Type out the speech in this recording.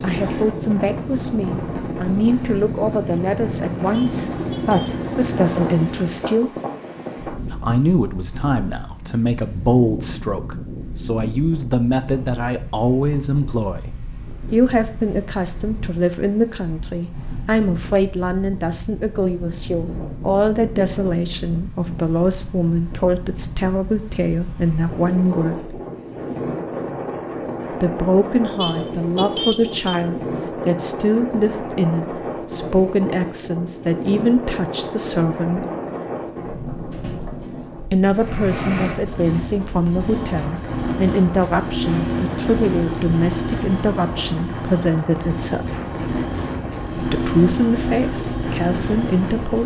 I had brought some back with me. I mean to look over the ladders at once, but this doesn't interest you. I knew it was time now to make a bold stroke, so I used the method that I always employ. You have been accustomed to live in the country. I'm afraid London doesn't agree with you. All that desolation of the lost woman told its terrible tale in that one word. The broken heart, the love for the child that still lived in it, spoke in accents that even touched the servant. Another person was advancing from the hotel. An interruption, a trivial domestic interruption, presented itself. The truth in the face, Catherine interposed.